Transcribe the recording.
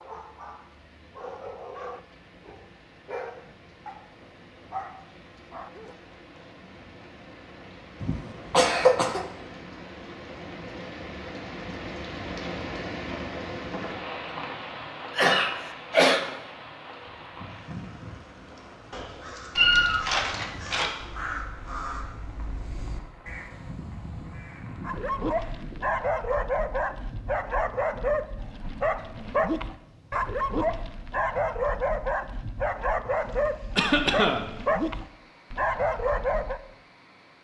(no speech)